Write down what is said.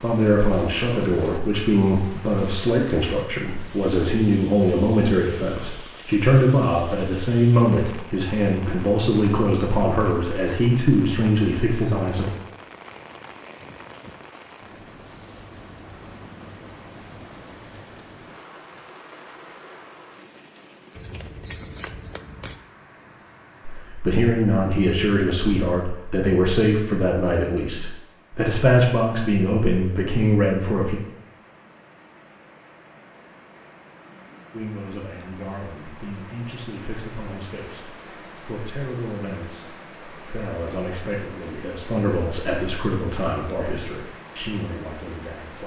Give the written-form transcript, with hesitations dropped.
Albert shut the door, which being but of slight construction, was as he knew only a momentary defense. She turned to Bob, but at the same moment his hand convulsively closed upon hers as he too strangely fixed his eyes upon her. But hearing none, he assured his sweetheart that they were safe for that night at least. The dispatch box being open, the king read for a few between those of Anne Garland, being anxiously fixed upon his face. For terrible events fell as unexpectedly as thunderbolts at this critical time of our history. Machinery like Lady Diana